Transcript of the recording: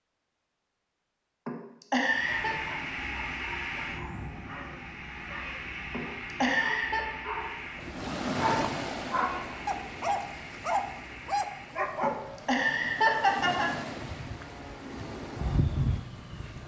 (no speech)